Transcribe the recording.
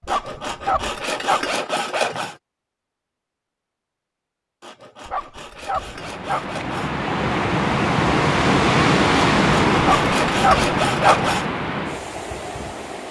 (no speech)